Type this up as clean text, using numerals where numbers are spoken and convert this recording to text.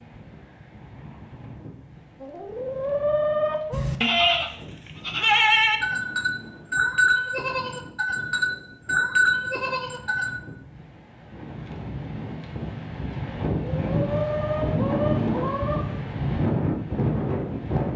(no speech)